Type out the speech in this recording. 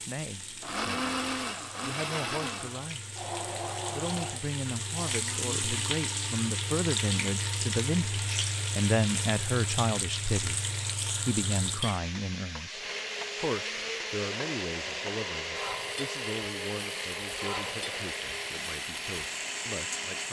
Nay, you had no horse to ride, but only to bring in the harvest or the grapes from the further vineyard to the vintage. And then, at her childish pity, he began crying in earnest. Of course, there are many ways of delivering it. This is only one of several good interpretations that might be chosen. But, like